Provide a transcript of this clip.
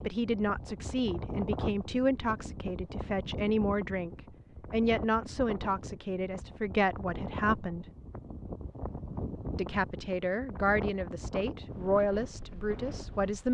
but he did not succeed and became too intoxicated to fetch any more drink, and yet not so intoxicated as to forget what had happened. Decapitator, guardian of the state, royalist, Brutus, what is the